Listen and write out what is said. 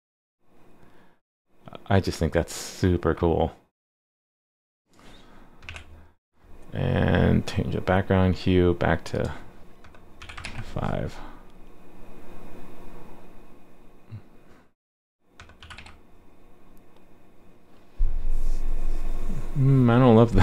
I just think that's super cool. And change the background hue back to 5. I don't love